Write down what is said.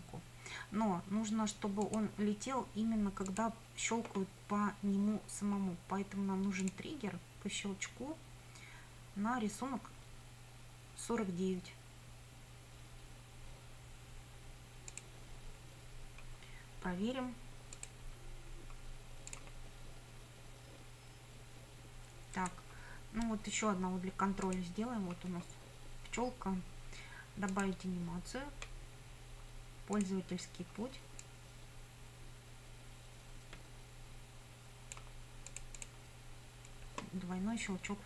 кнопку. Но нужно, чтобы он летел именно когда щелкают по нему самому. Поэтому нам нужен триггер по щелчку на рисунок 49. Проверим. Так, ну вот еще одного для контроля сделаем. Вот у нас пчелка. Добавить анимацию. Пользовательский путь. Двойной щелчок